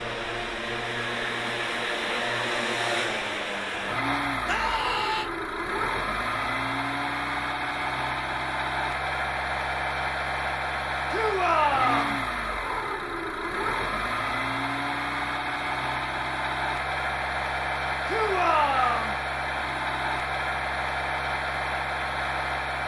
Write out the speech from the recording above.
(no speech)